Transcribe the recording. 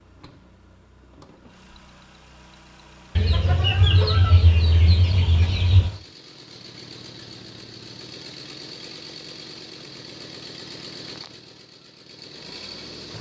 (no speech)